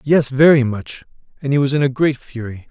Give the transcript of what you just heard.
Yes, very much, and he was in a great fury.